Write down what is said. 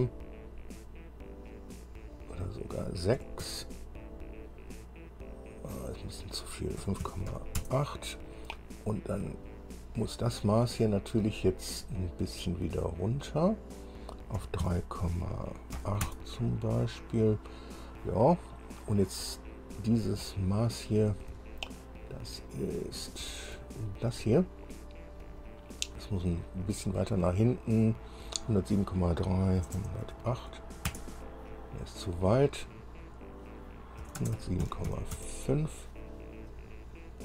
oder sogar 6. Das ist ein bisschen zu viel, 5,8. Und dann muss das Maß hier natürlich jetzt ein bisschen wieder runter auf 3,8 zum Beispiel. Ja, und jetzt dieses Maß hier, das ist das hier. Das muss ein bisschen weiter nach hinten. 107,3, 108. Der ist zu weit. 107,5.